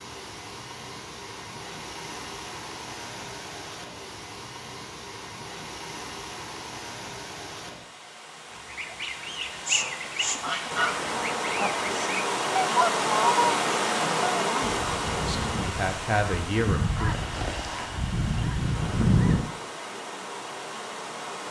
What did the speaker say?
Had a year of